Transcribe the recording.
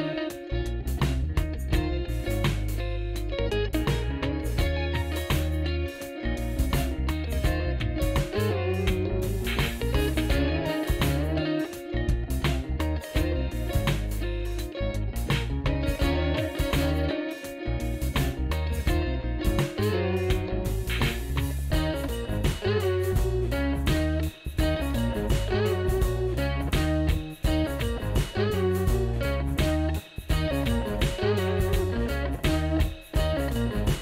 (no speech)